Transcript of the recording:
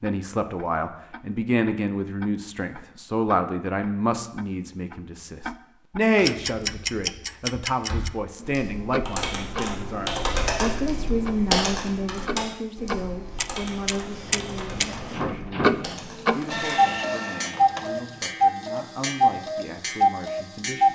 Then he slept a while, and began again with renewed strength, so loudly that I must needs make him desist. "Nay!" shouted the curate, at the top of his voice, standing likewise and extending his arms. "Let us reason now as when there was 5 years ago, when mother was still living." Beautiful as her name, Arnold struck her not unlike the actual Martian condition.